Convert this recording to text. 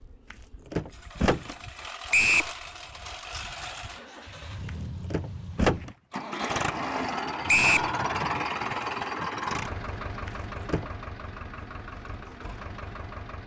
(no speech)